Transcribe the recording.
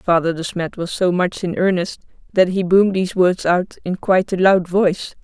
Father De Smet was so much in earnest that he boomed these words out in quite a loud voice,